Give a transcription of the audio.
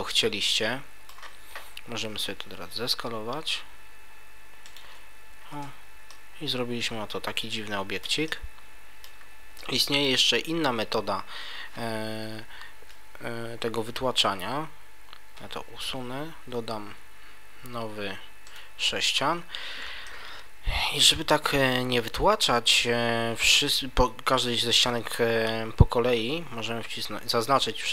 chcieliście. Możemy sobie to teraz zeskalować. I zrobiliśmy oto taki dziwny obiekcik. Istnieje jeszcze inna metoda tego wytłaczania. Ja to usunę, dodam nowy sześcian. I żeby tak nie wytłaczać każdej ze ścianek po kolei, możemy zaznaczyć